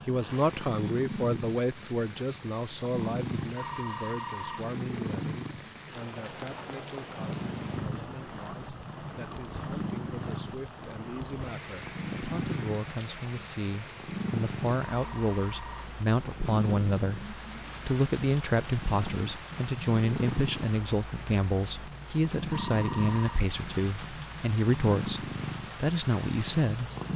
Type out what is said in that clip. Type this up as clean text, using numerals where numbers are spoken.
He was not hungry, for the wastes were just now so alive with nesting birds and swarming lemmings, and their fat little cousin, the lemon was, that his hunting was a swift and easy matter. The taunting roar comes from the sea, and the far-out rollers mount upon one another, to look at the entrapped impostors, and to join in impish and exultant gambols. He is at her side again in a pace or two, and he retorts, "That is not what you said."